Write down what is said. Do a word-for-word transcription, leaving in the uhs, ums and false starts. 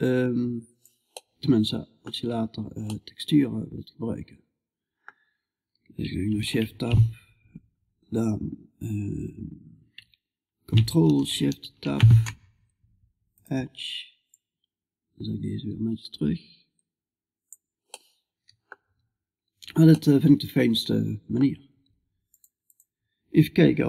um, tenminste als je later uh, texturen wilt gebruiken. Dus ik ga nog Shift Tab, dan uh, Control Shift Tab, Edge, dan zet ik deze weer netjes terug. Maar dit uh, vind ik de fijnste manier. Even kijken.